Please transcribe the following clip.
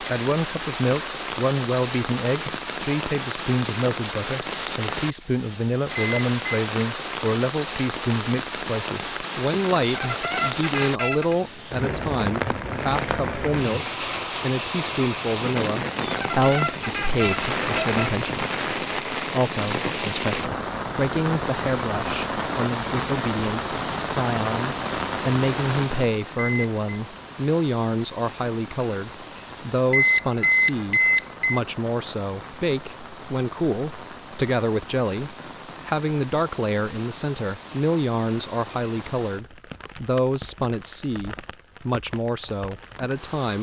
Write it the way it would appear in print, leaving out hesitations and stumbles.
Add 1 cup of milk, 1 well-beaten egg, 3 tablespoons of melted butter, and a teaspoon of vanilla or lemon flavoring, or a level teaspoon of mixed spices. When light, beat in a little at a time, ½ cup full milk, and a teaspoonful vanilla. L is paid for certain pensions. Also, Miss Justice, breaking the hairbrush on the disobedient scion and making him pay for a new one. Mill yarns are highly colored. Those spun at sea, much more so. Bake, when cool, together with jelly, having the dark layer in the center. Mill yarns are highly colored. Those spun at sea, much more so. At a time,